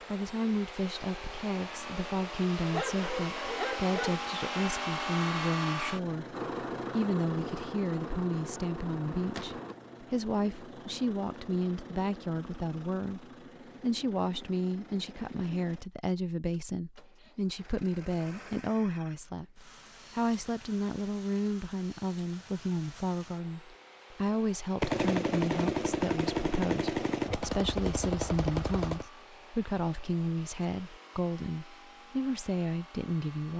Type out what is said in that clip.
By the time we'd fished out the kegs, the fog came down so thick Dad judged it risky for me to row him ashore, even though we could hear the ponies stamping on the beach. His wife, she walked me into the backyard without a word. Then she washed me, and she cut my hair to the edge of a basin, and she put me to bed, and oh, how I slept. How I slept in that little room behind the oven looking on the flower garden. I always helped drink any hoax that was proposed, especially Citizen Danton's, who'd cut off King Louis's head, golden. Never say I didn't give you